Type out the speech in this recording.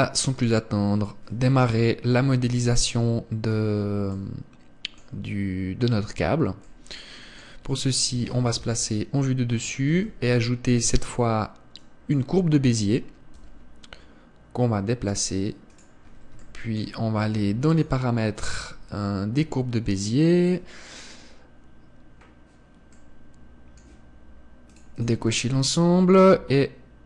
Sans plus attendre, démarrer la modélisation de notre câble. Pour ceci, on va se placer en vue de dessus et ajouter cette fois une courbe de Bézier qu'on va déplacer. Puis on va aller dans les paramètres des courbes de Bézier, décocher l'ensemble et